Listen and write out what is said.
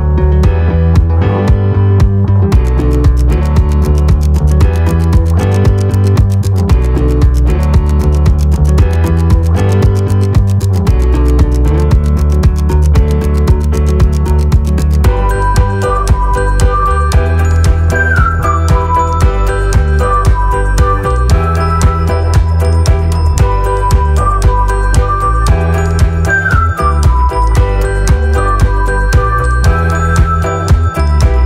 (no speech)